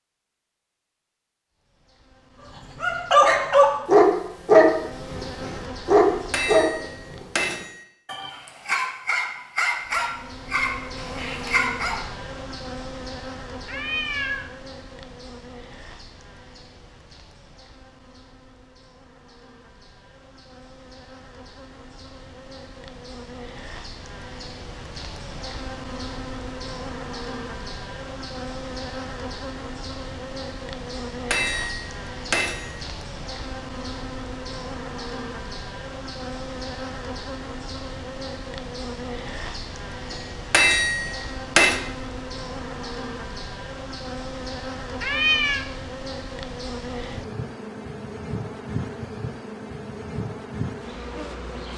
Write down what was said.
(no speech)